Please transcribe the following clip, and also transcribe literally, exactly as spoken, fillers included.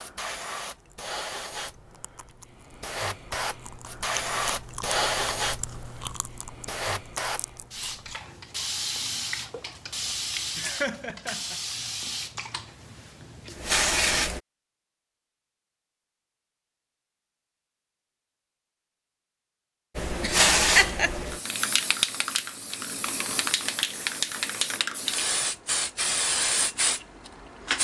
(no speech)